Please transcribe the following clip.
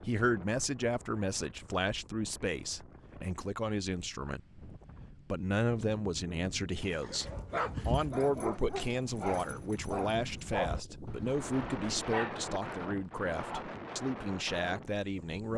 He heard message after message flash through space and click on his instrument, but none of them was in answer to his. On board were put cans of water, which were lashed fast, but no food could be spared to stock the rude craft. Sleeping shack that evening